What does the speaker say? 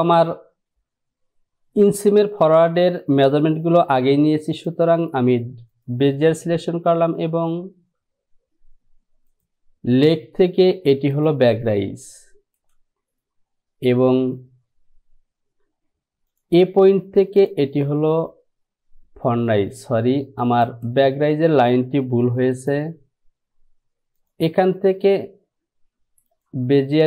আমার ইনসিমের ফরওয়ার্ডের মেজারমেন্টগুলো আগেই নিয়েছি, সুতরাং আমি বেজিয়ার সিলেকশন করলাম এবং লেগ থেকে এটি হলো ব্যাক রাইজ এবং এ পয়েন্ট থেকে এটি হলো ফ্রন্ট রাইজ। সরি, আমার ব্যাক রাইজের লাইনটি ভুল হয়েছে। এখান থেকে বেজিয়ার